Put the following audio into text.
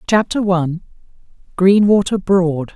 Chapter 1. Greenwater Broad.